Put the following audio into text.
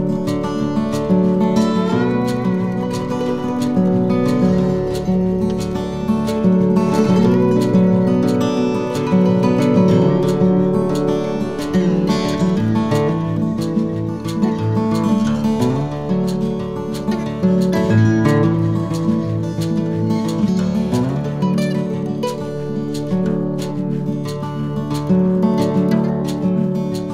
(no speech)